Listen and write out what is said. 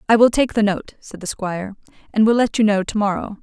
"I will take the note," said the squire, "and will let you know tomorrow."